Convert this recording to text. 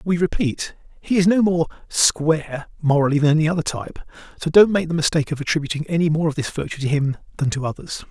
We repeat, he is no more square morally than any other type, so don't make the mistake of attributing any more of this virtue to him than to others.